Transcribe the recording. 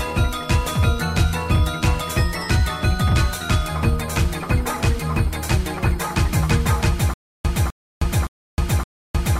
(no speech)